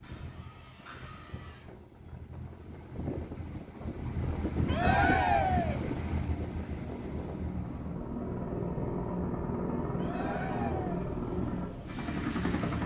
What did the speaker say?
(no speech)